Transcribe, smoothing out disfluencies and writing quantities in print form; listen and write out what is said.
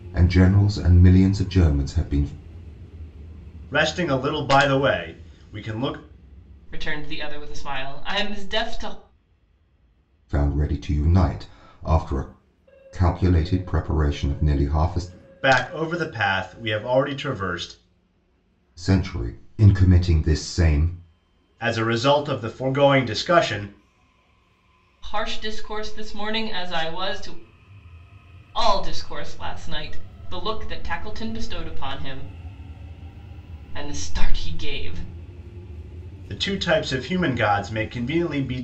and generals and millions of Germans have been... Resting a little by the way, we can look... returned the other with a smile. I am as deaf to... found ready to unite after a calculated preparation of nearly half a... back over the path we have already traversed... century in committing this same... as a result of the foregoing discussion... harsh discourse this morning as I was to... all discourse last night, the look that Tackleton bestowed upon him, and the start he gave. The two types of human gods may conveniently be